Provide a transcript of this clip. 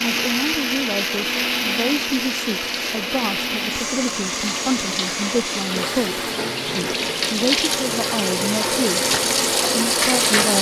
As Orlando realizes those in his seat aghast at the possibilities confronting him from this line of thought, he waited till her eyes met his, and felt